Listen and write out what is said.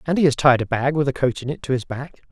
and he has tied a bag with a coat in it to his back.